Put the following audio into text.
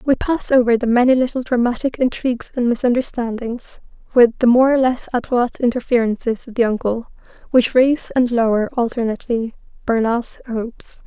We pass over the many little dramatic intrigues and misunderstandings, with the more or less adroit interferences of the uncle, which raise and lower alternately Bernard's hopes.